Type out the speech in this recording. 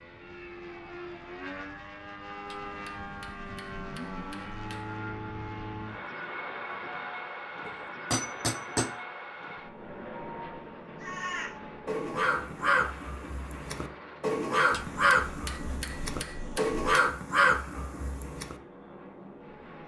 (no speech)